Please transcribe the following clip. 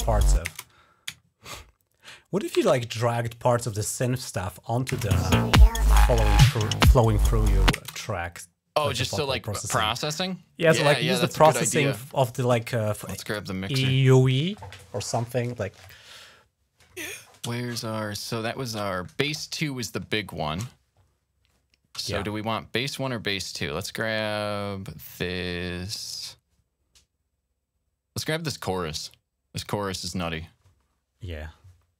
parts of. What if you like dragged parts of the synth stuff onto the flowing through your track? Oh, just so like processing? Yeah, so like use the processing of the like let's grab the mixer. EUE or something like. Where's our? So that was our bass 2 was the big one. So do we want bass 1 or bass 2? Let's grab this. Let's grab this chorus. This chorus is nutty. Yeah.